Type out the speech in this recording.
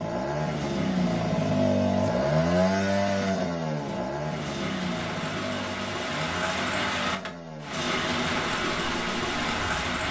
(no speech)